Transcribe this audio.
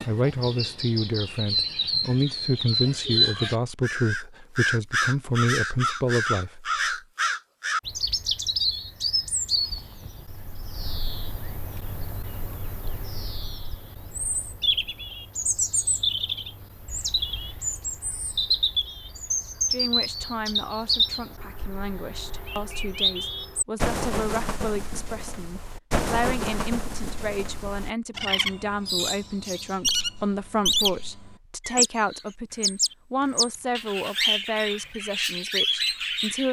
I write all this to you, dear friend, only to convince you of the gospel truth, which has become for me a principle of life. During which time the art of trunk-packing languished, the last 2 days, was that of a wrathful expressman, flaring in impotent rage while an enterprising damsel opened her trunk on the front porch, to take out or put in one or several of her various possessions which, until